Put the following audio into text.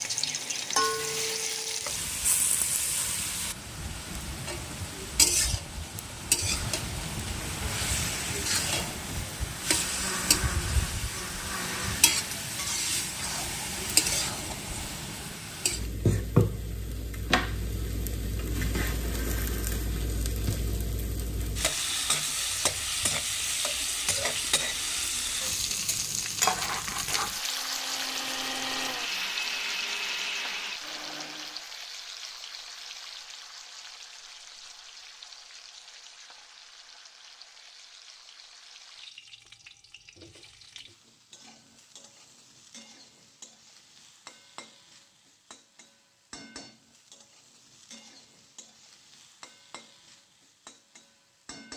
(no speech)